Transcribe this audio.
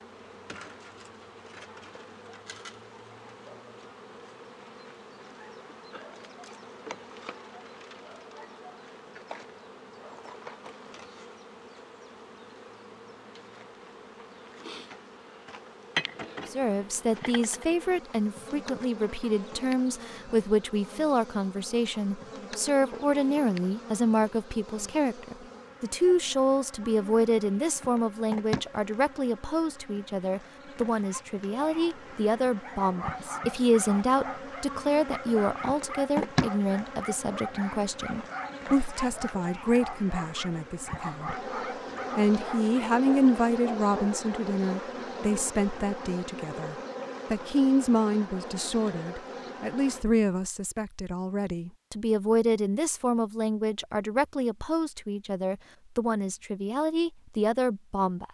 Observes that these favorite and frequently repeated terms with which we fill our conversation serve ordinarily as a mark of people's character. The two shoals to be avoided in this form of language are directly opposed to each other. The one is triviality, the other bombast. If he is in doubt, declare that you are altogether ignorant of the subject in question. Booth testified great compassion at this account, and he, having invited Robinson to dinner, they spent that day together. That Keene's mind was disordered, at least 3 of us suspected already. To be avoided in this form of language are directly opposed to each other. The one is triviality, the other bombast.